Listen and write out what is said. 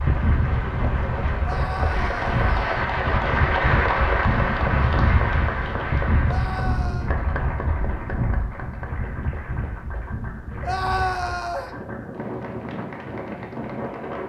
(no speech)